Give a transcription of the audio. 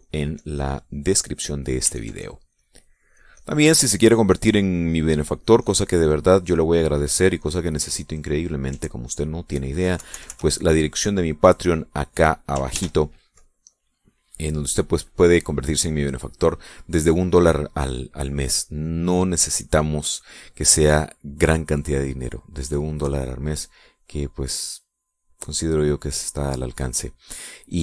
en la descripción de este video. También si se quiere convertir en mi benefactor, cosa que de verdad yo le voy a agradecer y cosa que necesito increíblemente, como usted no tiene idea, pues la dirección de mi Patreon acá abajito, en donde usted pues puede convertirse en mi benefactor desde $1 al mes. No necesitamos que sea gran cantidad de dinero, desde $1 al mes, que pues considero yo que está al alcance.